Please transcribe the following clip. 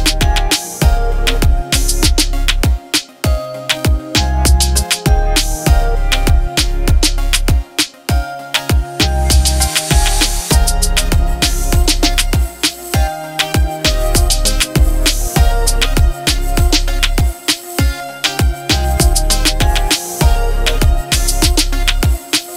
(no speech)